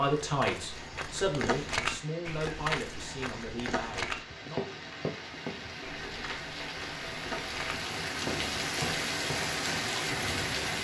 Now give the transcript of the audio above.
by the tides. Suddenly, a small low islet was seen on the lee bow.